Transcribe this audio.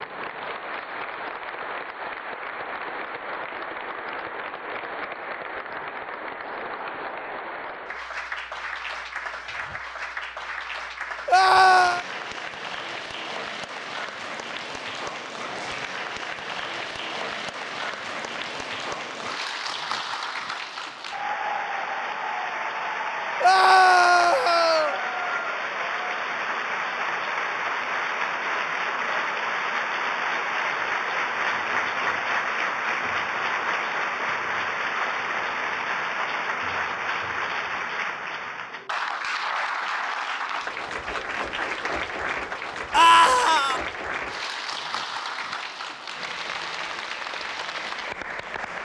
(no speech)